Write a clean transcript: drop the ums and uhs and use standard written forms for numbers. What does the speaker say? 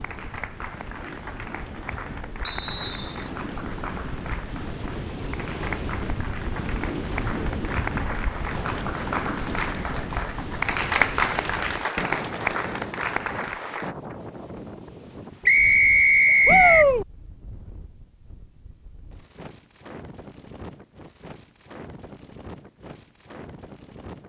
(no speech)